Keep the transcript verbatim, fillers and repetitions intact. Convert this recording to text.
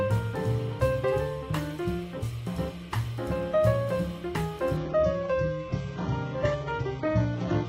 (no speech)